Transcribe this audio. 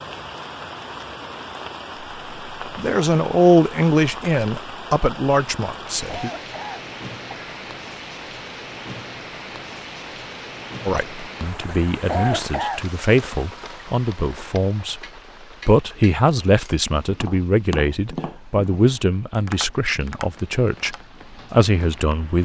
There's an old English inn up at Larchmont, said he. All right. To be administered to the faithful under both forms. But he has left this matter to be regulated by the wisdom and discretion of the Church, as he has done with